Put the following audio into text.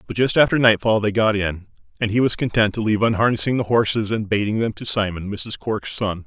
But just after nightfall they got in, and he was content to leave unharnessing the horses and baiting them to Simon, Mrs. Cork's son.